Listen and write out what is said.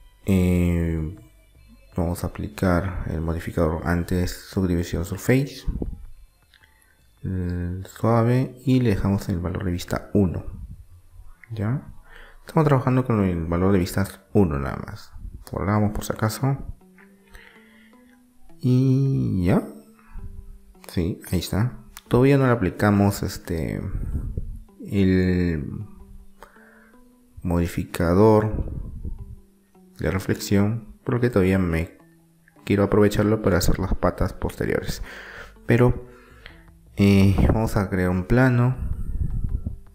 Vamos a aplicar el modificador antes subdivisión surface suave y le dejamos el valor de vista 1. ¿Ya? Estamos trabajando con el valor de vistas 1 nada más. Guardamos por si acaso. Y ya. Sí, ahí está. Todavía no le aplicamos el modificador de reflexión, porque todavía me quiero aprovecharlo para hacer las patas posteriores. Pero vamos a crear un plano.